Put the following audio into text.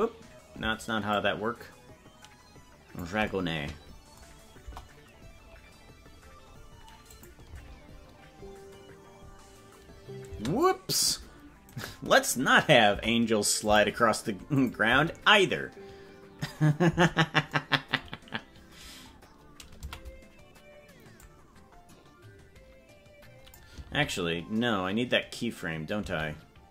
Oop, that's not how that works. Dragonet. Whoops! Let's not have angels slide across the ground either. Actually, no, I need that keyframe, don't I?